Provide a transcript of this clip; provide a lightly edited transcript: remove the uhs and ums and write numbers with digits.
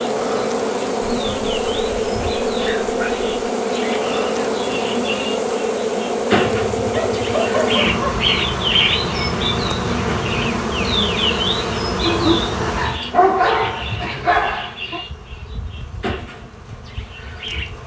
(no speech)